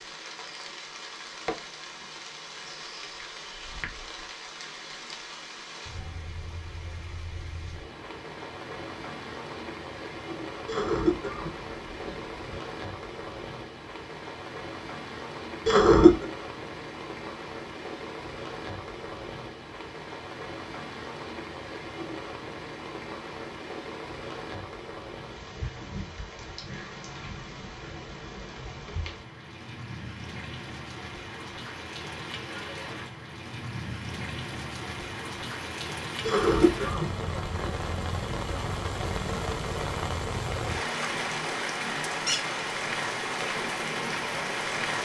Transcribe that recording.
(no speech)